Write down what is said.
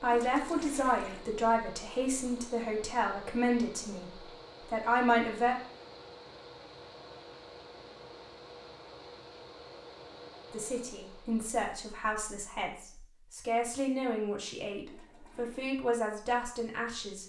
I therefore desired the driver to hasten to the hotel recommended to me, that I might avert the city in search of houseless heads, scarcely knowing what she ate, for food was as dust and ashes